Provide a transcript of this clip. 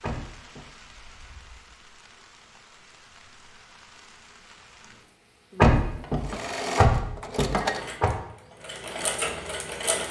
(no speech)